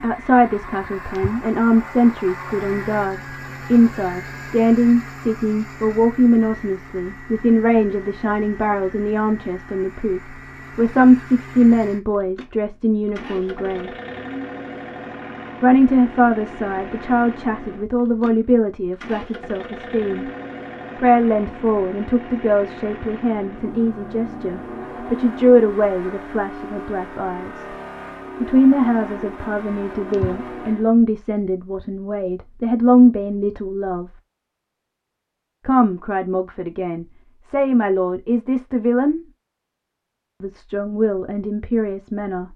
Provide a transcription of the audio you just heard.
Outside this cattle pen, an armed sentry stood on guard. Inside, standing, sitting, or walking monotonously, within range of the shining barrels in the arm chest on the poop, were some 60 men and boys dressed in uniform grey. Running to her father's side, the child chatted with all the volubility of flattered self-esteem. Freya leant forward and took the girl's shapely hand with an easy gesture, but she drew it away with a flash of her black eyes. Between the houses of Parvenu Deville and long-descended Wotton Wade there had long been little love. "Come," cried Mogford again. "Say, my lord, is this the villain?" With strong will and imperious manner,